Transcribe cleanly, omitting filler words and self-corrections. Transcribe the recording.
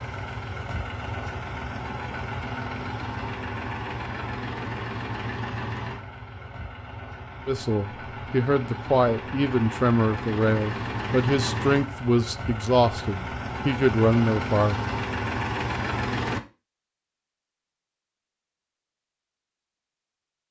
Whistle. He heard the quiet, even tremor of the rail, but his strength was exhausted. He could run no farther.